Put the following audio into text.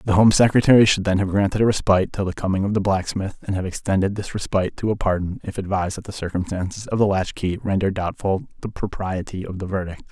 The Home Secretary should then have granted a respite till the coming of the blacksmith and have extended this respite to a pardon if advised that the circumstances of the latchkey rendered doubtful the propriety of the verdict.